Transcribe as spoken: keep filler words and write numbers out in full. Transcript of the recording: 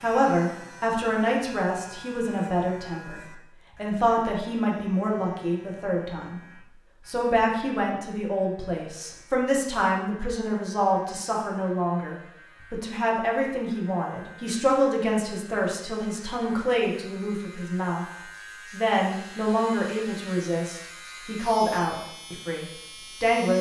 However, after a night's rest, he was in a better temper, and thought that he might be more lucky the third time. So back he went to the old place. From this time, the prisoner resolved to suffer no longer, but to have everything he wanted. He struggled against his thirst till his tongue clave to the roof of his mouth. Then, no longer able to resist, he called out, "Be free." Dangler